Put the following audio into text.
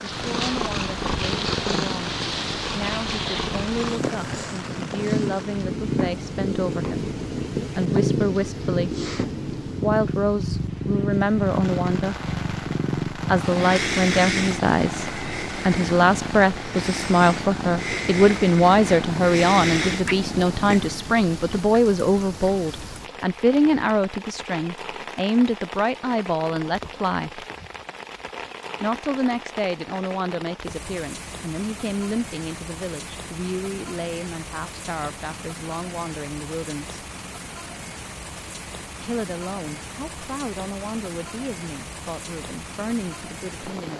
Before on the one that the gaze too long. Now he could only look up into the dear-loving little face bent over him, and whisper wistfully, "Wild Rose will remember Onawandah," as the light went out of his eyes, and his last breath was a smile for her. It would have been wiser to hurry on and give the beast no time to spring, but the boy was overbold, and fitting an arrow to the string, aimed at the bright eyeball and let fly. Not till the next day did Onawandah make his appearance, and then he came limping into the village, weary, lame, and half-starved after his long wandering in the wilderness. Kill it alone. How proud Onawandah would be of me, thought Reuben, burning for the good opinion